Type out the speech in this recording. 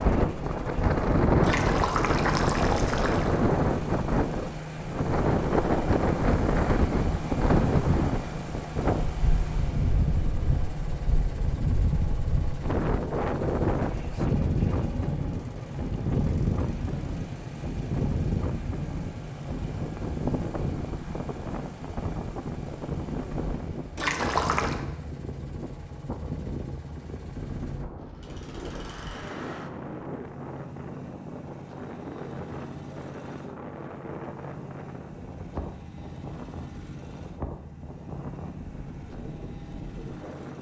(no speech)